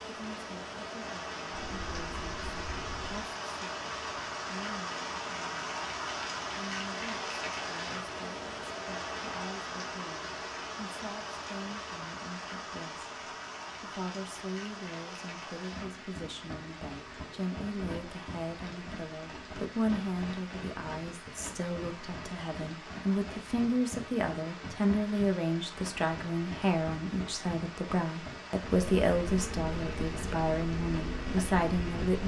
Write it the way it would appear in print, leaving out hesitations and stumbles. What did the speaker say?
Pigments may also occur in places such as breast secret, urinary and in the root system as ducts that kidneys operate and stop staying from the infant breast. The father slowly rose and quitted his position on the bed, gently laid the head on the pillow, put one hand over the eyes that still looked up to heaven, and with the fingers of the other tenderly arranged the straggling hair on each side of the brow. That was the eldest daughter of the expiring woman, reciting the litany